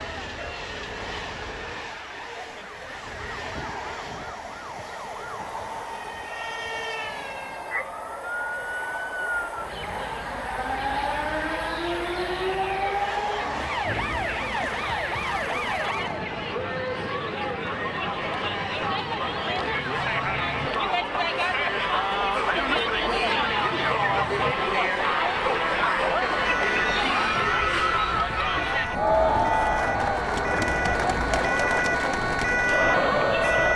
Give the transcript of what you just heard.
(no speech)